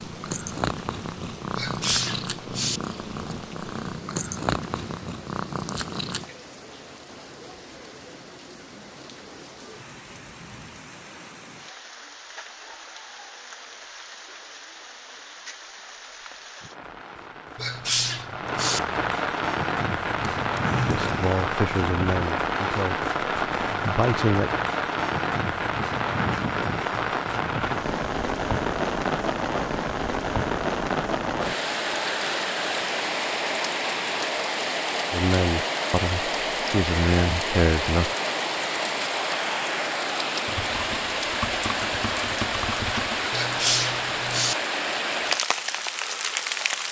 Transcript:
Small fishes and men until biting it. The men thought of it. He's a man, who cares, you know?